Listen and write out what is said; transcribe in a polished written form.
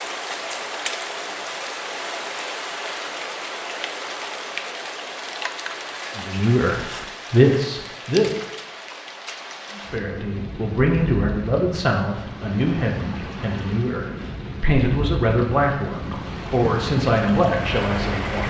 The new Earth. This prosperity will bring into our beloved South a new heaven and a new earth. Painted was a rather black one, or since I am black, shall I say white?